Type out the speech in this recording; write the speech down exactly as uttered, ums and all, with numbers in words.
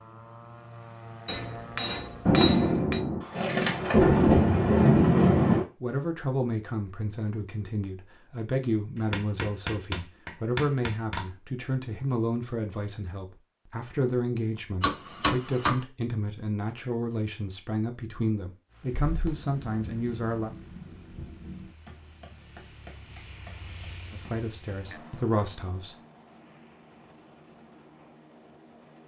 Whatever trouble may come, Prince Andrew continued, I beg you, Mademoiselle Sophie, whatever may happen, to turn to him alone for advice and help. After their engagement, quite different, intimate, and natural relations sprang up between them. They come through sometimes and use our la- a flight of stairs, the Rostovs.